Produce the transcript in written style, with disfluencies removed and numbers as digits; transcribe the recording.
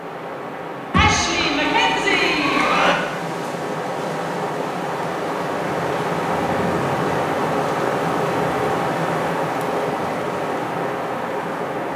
(no speech)